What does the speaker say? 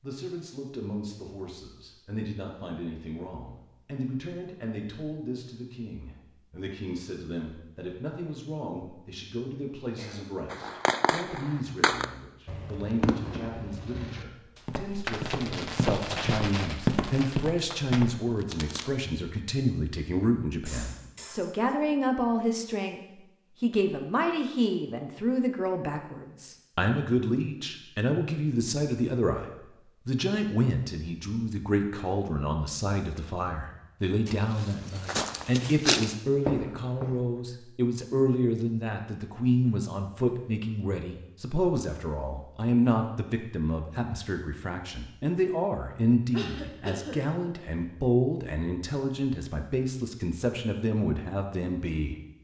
The servants looked amongst the horses, and they did not find anything wrong. And they returned, and they told this to the king. And the king said to them that if nothing was wrong, they should go to their places of rest. Japanese written language, the language of Japanese literature, tends to assimilate itself to Chinese, and fresh Chinese words and expressions are continually taking root in Japan. So gathering up all his strength, he gave a mighty heave and threw the girl backwards. I am a good leech, and I will give you the sight of the other eye. The giant went, and he drew the great cauldron on the side of the fire. They lay down that night, and if it was early that Conall rose, it was earlier than that the queen was on foot making ready. Suppose, after all, I am not the victim of atmospheric refraction, and they are, indeed, as gallant and bold and intelligent as my baseless conception of them would have them be.